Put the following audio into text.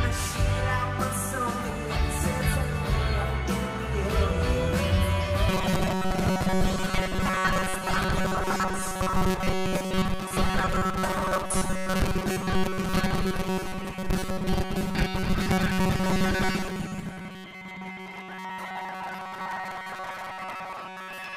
(no speech)